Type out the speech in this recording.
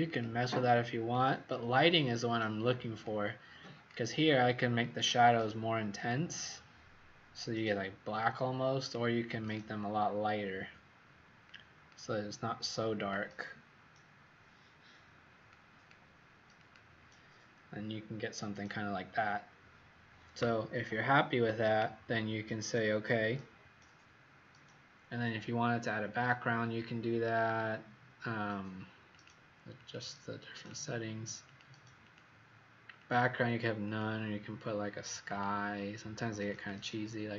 You can mess with that if you want, but lighting is the one I'm looking for, because here I can make the shadows more intense, so you get like black almost, or you can make them a lot lighter, so that it's not so dark. And you can get something kind of like that. So if you're happy with that, then you can say okay. And then if you wanted to add a background, you can do that. Just the different settings. Background you can have none, or you can put like a sky. Sometimes they get kind of cheesy, like